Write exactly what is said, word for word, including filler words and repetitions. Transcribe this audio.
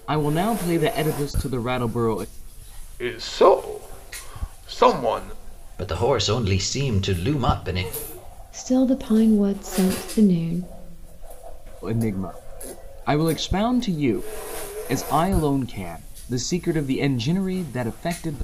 I will now play the Oedipus to the Rattleboro. Is so. Someone. But the horse only seemed to loom up in it. Still the pine wood scent the noon. Enigma. I will expound to you, as I alone can, the secret of the enginery that affected the